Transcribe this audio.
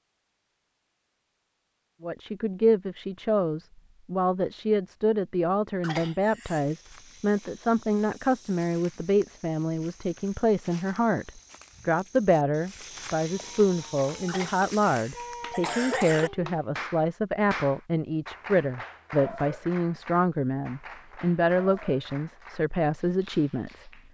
what she could give if she chose, while that she had stood at the altar and been baptized meant that something not customary with the Bates family was taking place in her heart. Drop the batter by the spoonful into hot lard, taking care to have a slice of apple in each fritter. That by seeing stronger men in better locations surpasses achievements.